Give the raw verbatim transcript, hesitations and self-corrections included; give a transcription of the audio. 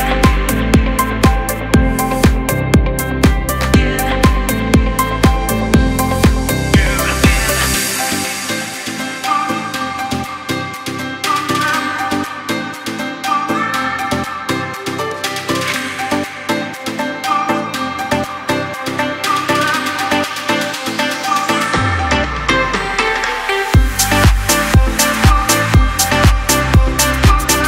(no speech)